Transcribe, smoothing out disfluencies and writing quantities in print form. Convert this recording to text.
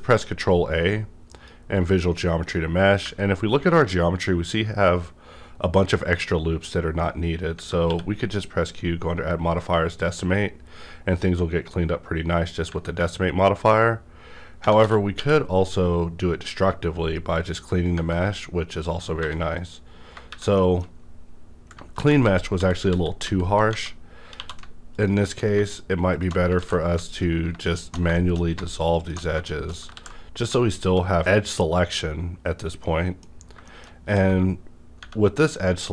press Control A and Visual Geometry to Mesh. And if we look at our geometry, we see have a bunch of extra loops that are not needed. So we could just press Q, go under Add Modifiers, Decimate, and things will get cleaned up pretty nice just with the Decimate modifier. However, we could also do it destructively by just cleaning the mesh, which is also very nice. So clean mesh was actually a little too harsh. In this case, it might be better for us to just manually dissolve these edges, just so we still have edge selection at this point. And with this edge